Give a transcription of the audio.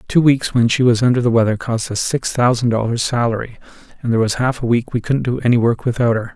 2 weeks when she was under the weather cost us $6,000 salary, and there was half a week we couldn't do any work without her.